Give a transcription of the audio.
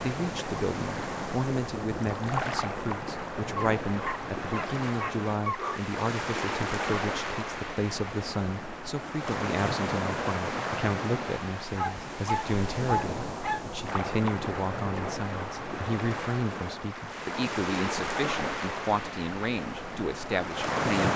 They reached the building, ornamented with magnificent fruits, which ripen at the beginning of July in the artificial temperature which takes the place of the sun, so frequently absent in our climate. The Count looked at Mercédès, as if to interrogate her, but she continued to walk on in silence, and he refrained from speaking. But equally insufficient in quantity and range to establish a claim